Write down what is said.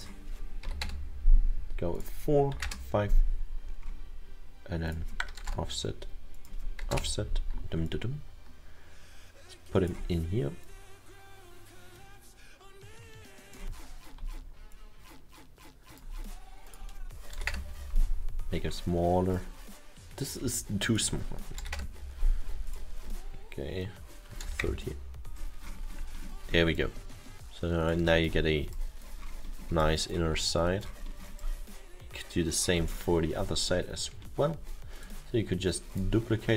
go with 4, 5, and then offset, offset, let's put him in here. Make it smaller. This is too small. Okay, 30. There we go. So now you get a nice inner side. You could do the same for the other side as well. So you could just duplicate